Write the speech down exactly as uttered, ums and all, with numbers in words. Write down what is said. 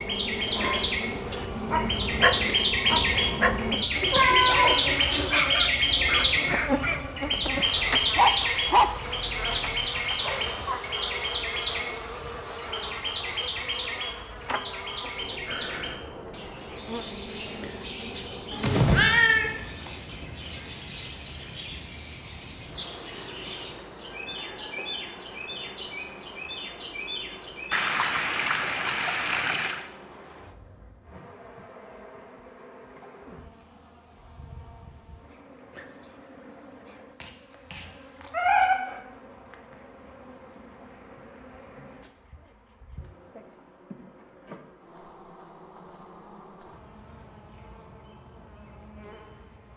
(no speech)